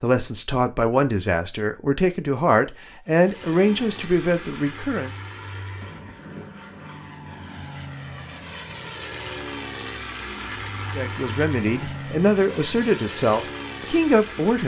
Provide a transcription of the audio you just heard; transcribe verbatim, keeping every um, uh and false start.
The lessons taught by one disaster were taken to heart, and arrangements to prevent the recurrence. Was remedied, another asserted itself. King of Orta